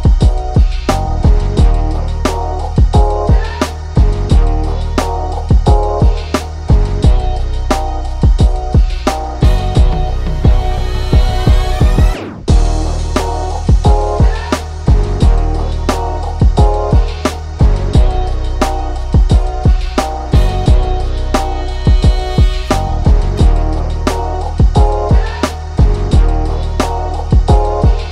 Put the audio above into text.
(no speech)